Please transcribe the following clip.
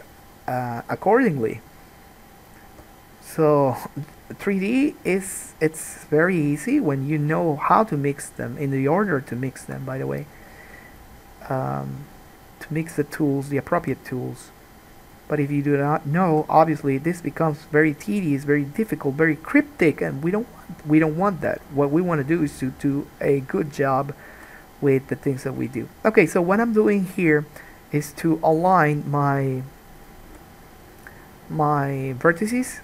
accordingly. So 3D it's very easy when you know how to mix them, in the order to mix them, by the way, to mix the tools, the appropriate tools. But if you do not know, obviously this becomes very tedious, very difficult, very cryptic, and we don't want that. What we want to do is to do a good job with the things that we do. Okay, so what I'm doing here is to align my vertices